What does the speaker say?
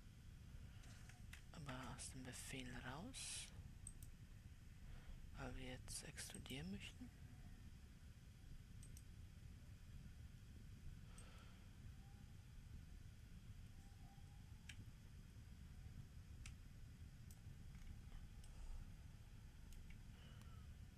Aber aus dem Befehl raus, weil wir jetzt extrudieren möchten.